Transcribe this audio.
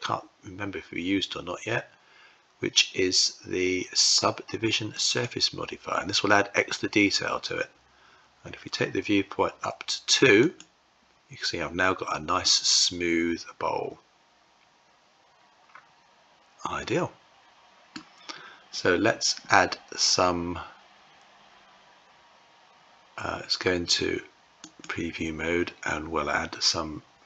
can't remember if we used or not yet, which is the subdivision surface modifier, and this will add extra detail to it. And if we take the viewpoint up to 2, you can see I've now got a nice smooth bowl. Ideal. So let's add some, let's go into preview mode and we'll add some